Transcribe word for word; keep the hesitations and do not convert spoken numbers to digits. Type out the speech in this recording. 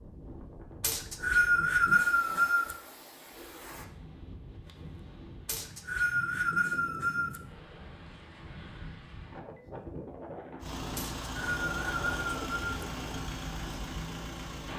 (no speech)